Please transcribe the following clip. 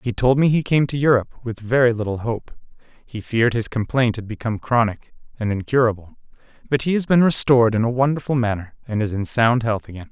He told me he came to Europe with very little hope. He feared his complaint had become chronic and incurable, but he has been restored in a wonderful manner and is in sound health again.